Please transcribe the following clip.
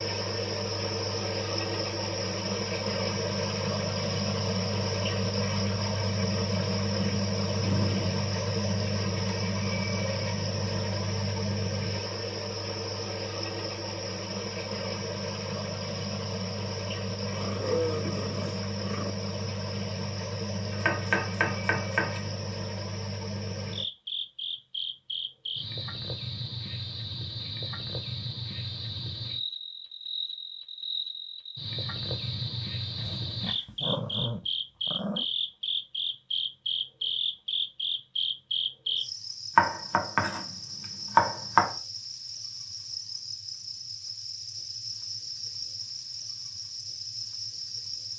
(no speech)